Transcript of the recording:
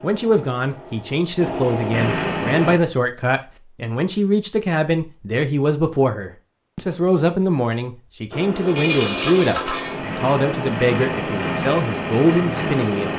When she was gone, he changed his clothes again, ran by the shortcut, and when she reached the cabin, there he was before her. The princess rose up in the morning. She came to the window and threw it up, and called out to the beggar if he would sell his golden spinning wheel.